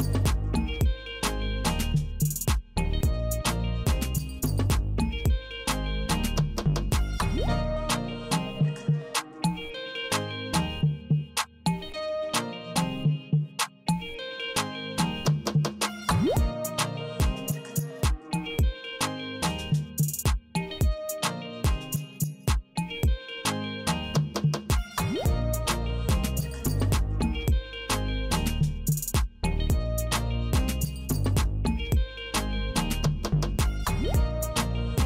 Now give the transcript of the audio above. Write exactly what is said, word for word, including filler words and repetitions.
(no speech)